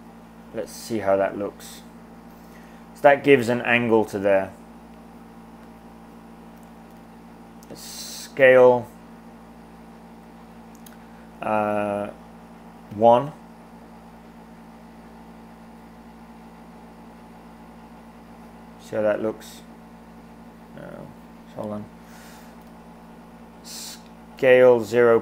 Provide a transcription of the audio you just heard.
Let's see how that looks. So that gives an angle to there. Let's scale 1. See how that looks? No, hold on. Scale 0.5.